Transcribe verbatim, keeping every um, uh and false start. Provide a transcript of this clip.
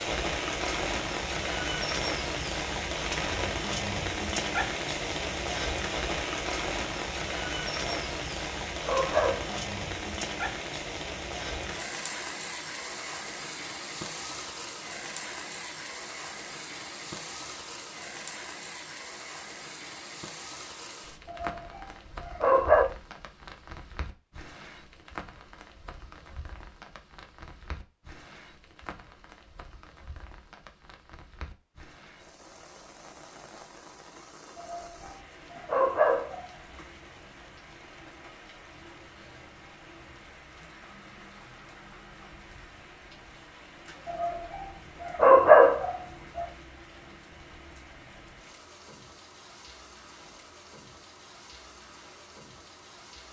(no speech)